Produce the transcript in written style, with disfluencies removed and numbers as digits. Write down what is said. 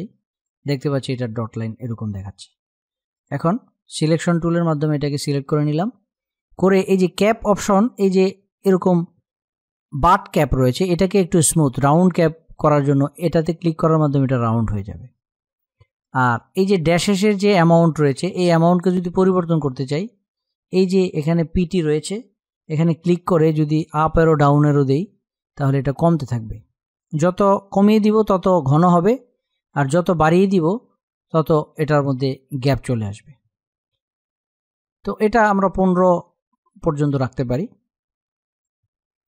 দেখতে পাচ্ছি এটা ডট লাইন এরকম দেখাচ্ছে। এখন সিলেকশন টুলের মাধ্যমে এটাকে সিলেক্ট করে নিলাম, করে এই যে ক্যাপ অপশন, এই যে এরকম বাট ক্যাপ রয়েছে, এটাকে একটু স্মুথ রাউন্ড ক্যাপ করার জন্য এটাতে ক্লিক করার মাধ্যমে এটা রাউন্ড হয়ে যাবে। আর এই যে ড্যাশেসের যে অ্যামাউন্ট রয়েছে, এই অ্যামাউন্টকে যদি পরিবর্তন করতে চাই, এই যে এখানে পিটি রয়েছে, এখানে ক্লিক করে যদি আপ এরো ডাউন এরো দেই তাহলে এটা কমতে থাকবে। যত কমিয়ে দিব তত ঘন হবে, আর যত বাড়িয়ে দিব তত এটার মধ্যে গ্যাপ চলে আসবে। তো এটা আমরা 15 পর্যন্ত রাখতে পারি।